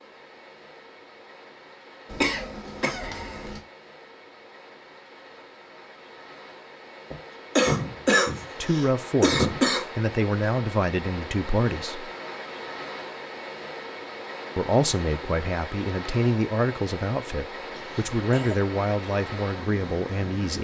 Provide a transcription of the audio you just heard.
Two rough fords, and that they were now divided into two parties. Were also made quite happy in obtaining the articles of outfit which would render their wild life more agreeable and easy.